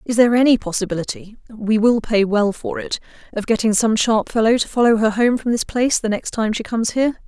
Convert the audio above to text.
Is there any possibility, we will pay well for it, of getting some sharp fellow to follow her home from this place the next time she comes here?